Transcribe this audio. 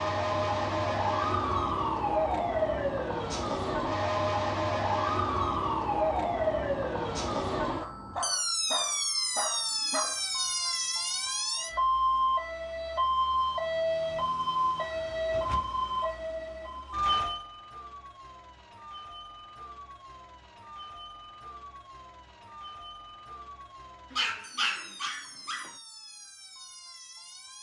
(no speech)